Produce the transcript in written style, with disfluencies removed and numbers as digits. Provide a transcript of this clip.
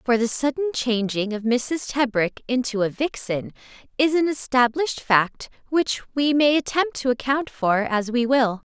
for the sudden changing of Mrs. Tebrick into a vixen is an established fact which we may attempt to account for as we will.